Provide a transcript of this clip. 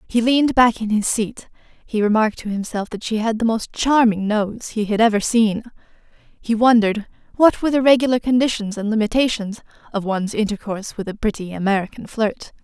He leaned back in his seat. He remarked to himself that she had the most charming nose he had ever seen. He wondered what were the regular conditions and limitations of one's intercourse with a pretty American flirt.